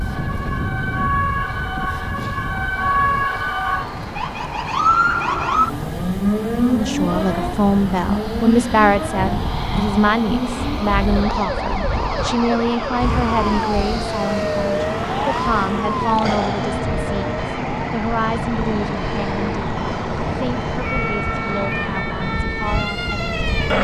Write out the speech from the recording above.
On the shore, like a foam bell, when Miss Barrett said, "This is my niece, Magdalene Crawford," she merely inclined her head in grave, silent apology. The calm had fallen over the distant seas. The horizon blues were pale and deep. Faint purple hazes blurred the outlines of far-off heavens.